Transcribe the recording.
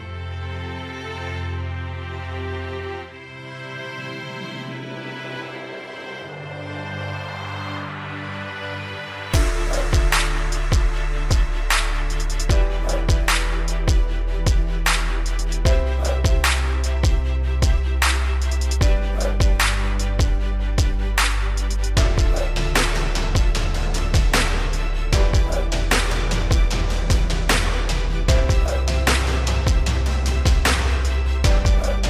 (no speech)